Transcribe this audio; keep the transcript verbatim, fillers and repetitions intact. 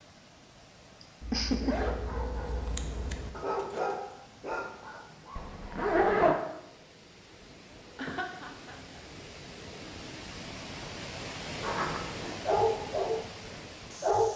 (no speech)